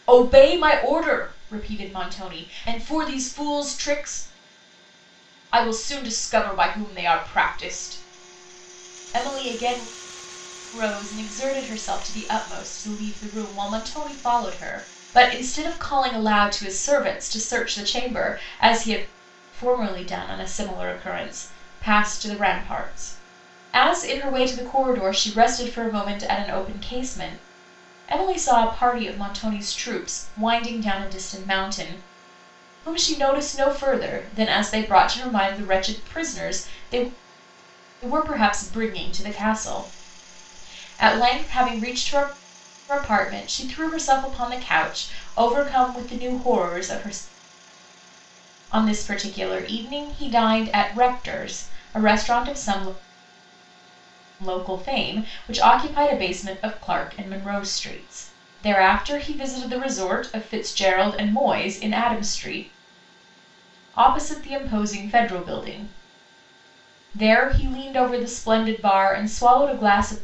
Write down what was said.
"Obey my order," repeated Montoni, "and for these fool's tricks, I will soon discover by whom they are practised." Emily again rose and exerted herself to the utmost to leave the room, while Montoni followed her; but, instead of calling aloud to his servants to search the chamber, as he had formerly done on a similar occurrence, passed to the ramparts. As, in her way to the corridor, she rested for a moment at an open casement, Emily saw a party of Montoni's troops winding down a distant mountain, whom she noticed no further than as they brought to her mind the wretched prisoners they were perhaps bringing to the castle. At length, having reached her apartment, she threw herself upon the couch, overcome with the new horrors of her. On this particular evening he dined at Rector's, a restaurant of some local fame, which occupied a basement of Clark and Monroe streets. Thereafter he visited the resort of Fitzgerald and Moyes in Adams Street, opposite the imposing Federal Building. There he leaned over the splendid bar and swallowed a glass of